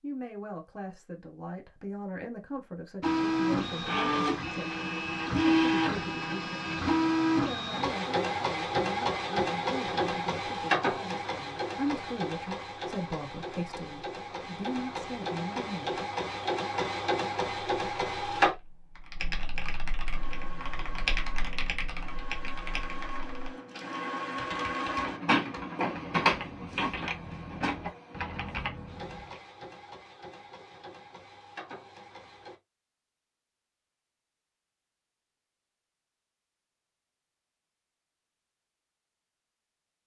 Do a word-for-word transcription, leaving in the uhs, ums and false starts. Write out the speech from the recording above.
You may well class the delight, the honor, and the comfort of such a situation. I'm through, Richard, said Barbara hastily. Do not stay another minute.